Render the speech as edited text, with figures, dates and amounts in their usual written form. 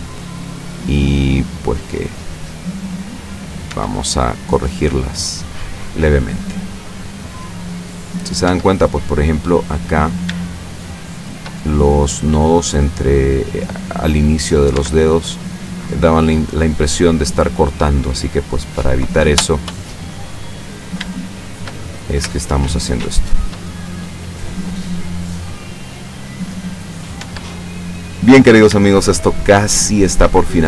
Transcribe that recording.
y pues que vamos a corregirlas levemente. Si se dan cuenta, pues por ejemplo acá los nodos al inicio de los dedos daban la impresión de estar cortando, así que pues para evitar eso es que estamos haciendo esto. Bien, queridos amigos, esto casi está por finalizar.